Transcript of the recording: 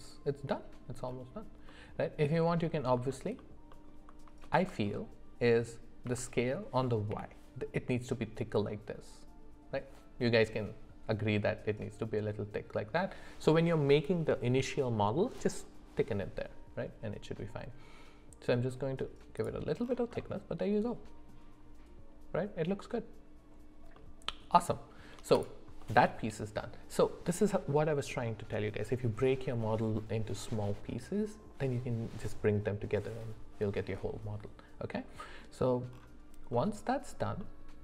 it's done. It's almost done, right? If you want, you can obviously, I feel, is the scale on the Y. It needs to be thicker like this, right? You guys can agree that it needs to be a little thick like that. So when you're making the initial model, just thicken it there, right? And it should be fine. So I'm just going to give it a little bit of thickness, but there you go, right? It looks good. Awesome. So that piece is done. So this is what I was trying to tell you guys. If you break your model into small pieces, then you can just bring them together and you'll get your whole model. Okay. So once that's done,